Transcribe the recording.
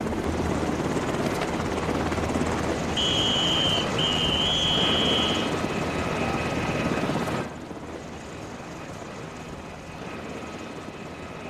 (no speech)